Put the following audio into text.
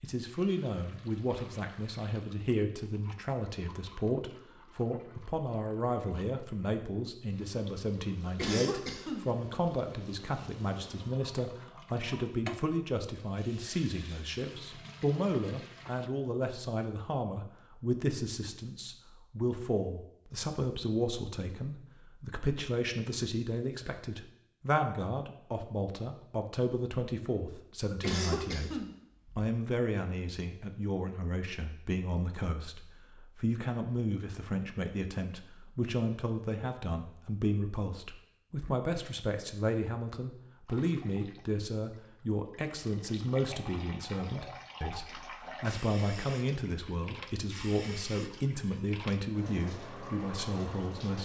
It is fully known with what exactness I have adhered to the neutrality of this port, for upon our arrival here from Naples in December 1798, from the conduct of his Catholic Majesty's Minister, I should have been fully justified in seizing those ships. Ormola and all the left side of the Harmer, with this assistance, will fall. The suburbs of Warsaw taken, the capitulation of the city daily expected. Vanguard off Malta, October the 24th, 1798. I am very uneasy at your and Orosha being on the coast, for you cannot move if the French make the attempt, which I am told they have done, and been repulsed. With my best respects to Lady Hamilton, believe me, dear sir, your Excellency's most obedient servant, as by my coming into this world it has brought me so intimately acquainted with you, who my soul holds most